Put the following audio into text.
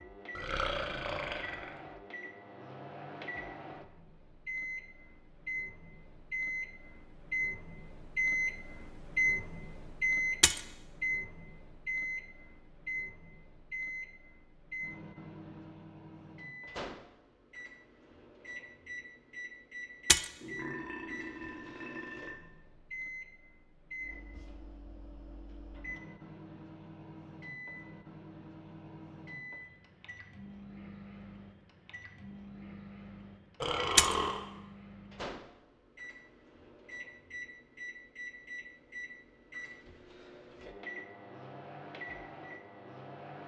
(no speech)